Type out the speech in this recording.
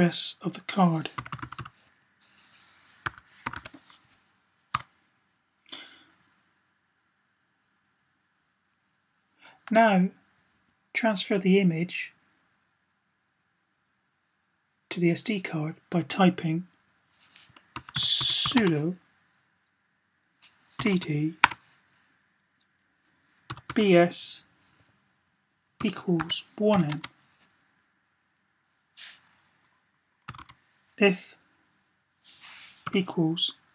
address of the card. Now transfer the image to the SD card by typing sudo dd bs equals 1m if equals